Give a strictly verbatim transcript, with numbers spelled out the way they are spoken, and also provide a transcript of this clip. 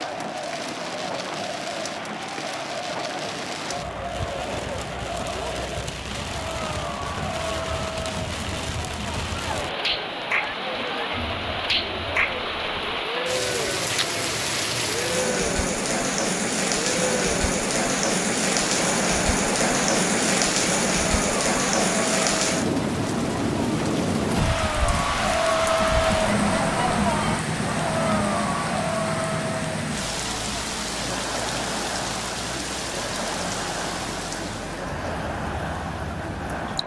(no speech)